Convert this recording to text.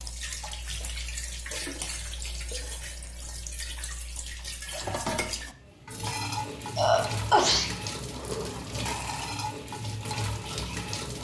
(no speech)